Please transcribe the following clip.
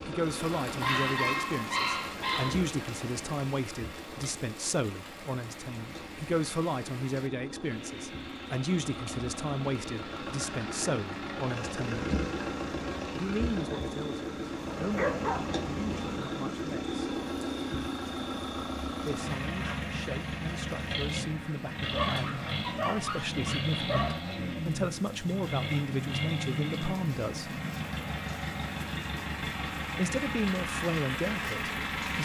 He goes for light on his everyday experiences and usually considers time wasted that is spent solely on entertainment. He goes for light on his everyday experiences and usually considers time wasted that is spent solely on entertainment. He means what he tells you. No more, usually not much less. Their size, shape and structure as seen from the back of the hand are especially significant and tell us much more about the individual's nature than the palm does. Instead of being more frail and delicate,